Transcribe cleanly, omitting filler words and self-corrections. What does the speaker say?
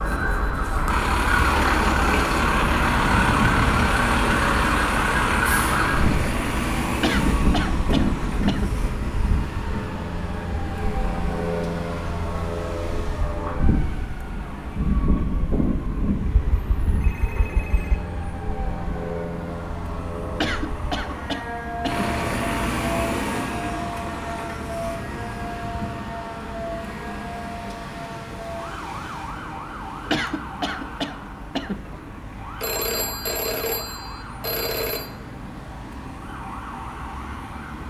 (no speech)